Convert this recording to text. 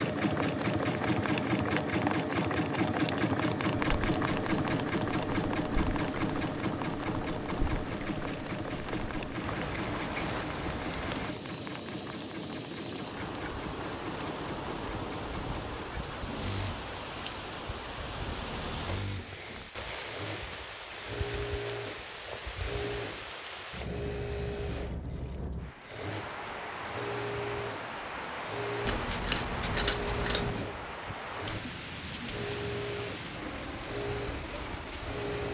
(no speech)